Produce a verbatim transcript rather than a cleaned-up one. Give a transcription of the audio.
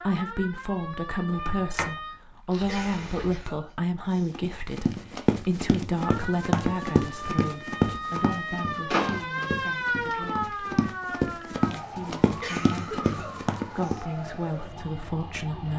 I have been formed a comely person. Although I am but little, I am highly gifted. Into a dark leathern bag I was thrown, and on a bag was seemingly sent the gift. My feelings became mental. God brings wealth to the fortunate man.